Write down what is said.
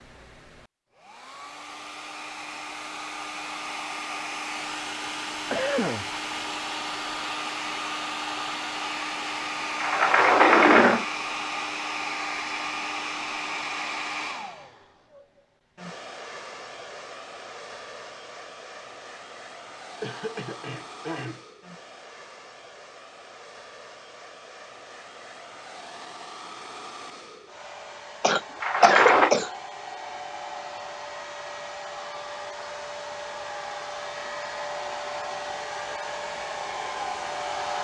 (no speech)